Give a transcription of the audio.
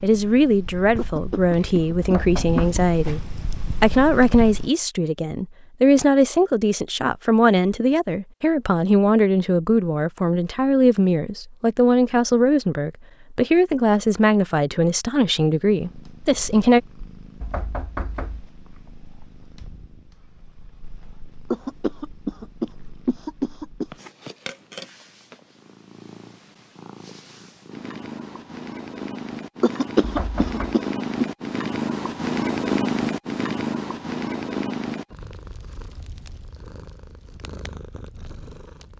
"It is really dreadful," groaned he, with increasing anxiety. "I cannot recognize East Street again. There is not a single decent shop from one end to the other." Hereupon he wandered into a boudoir formed entirely of mirrors, like the one in Castle Rosenberg, but here the glass is magnified to an astonishing degree. This, in connection...